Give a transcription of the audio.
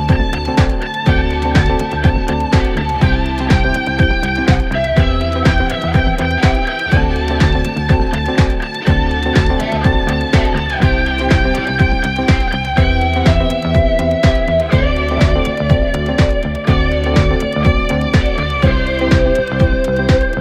(no speech)